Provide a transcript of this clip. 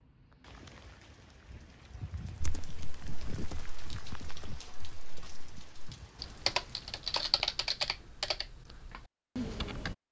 (no speech)